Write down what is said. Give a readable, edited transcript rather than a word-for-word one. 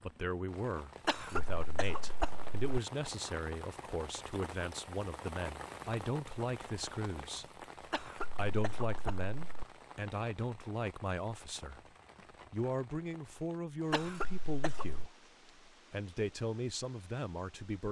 But there we were, without a mate, and it was necessary, of course, to advance one of the men. I don't like this cruise. I don't like the men, and I don't like my officer. You are bringing 4 of your own people with you, and they tell me some of them are to be burned.